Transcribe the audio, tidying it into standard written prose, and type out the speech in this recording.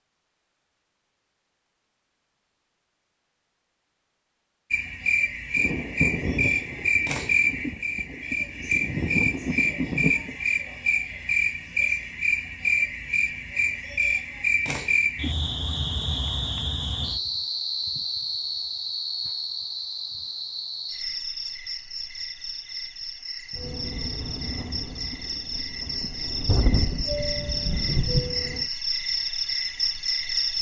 (no speech)